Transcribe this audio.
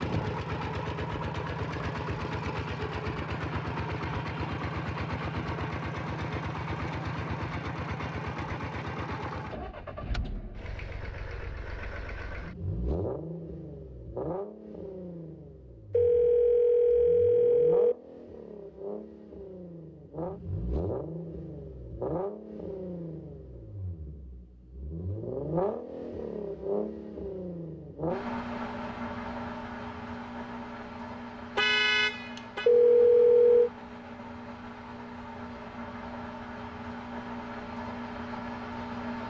(no speech)